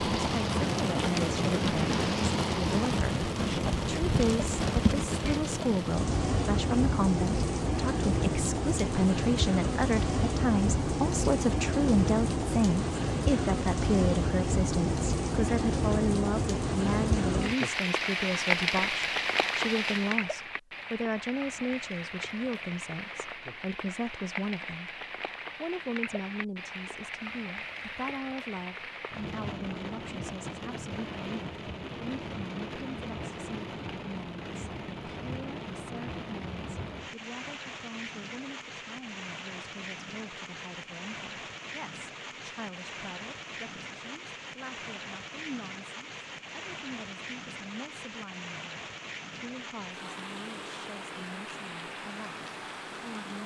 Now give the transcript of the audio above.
The truth is that this little schoolgirl, fresh from the convent, talked with exquisite penetration and uttered, at times, all sorts of true and delicate sayings. If at that period of her existence, Cosette had fallen in love with a man who the least unscrupulous or debauched, she would have been lost, for there are generous natures which yield themselves, and Cosette was one of them. One of woman's magnanimities is to yield, at that hour of love, an hour when voluptuousness is absolutely needed. Weak men who couldn't not succeed with madness, pure and seraphic minds, would rather have gone to a woman of the time than have raised Cosette's robe to the height of her empire. Yes, childish prattle, repetitions, laughter at nothing, nonsense, everything that is deepest and most sublime in the world. Human heart is the one which shows the most love, a lot, and